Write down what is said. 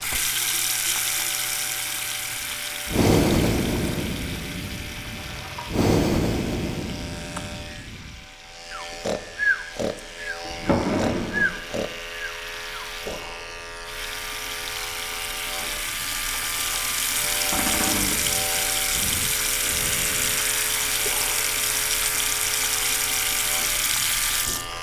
(no speech)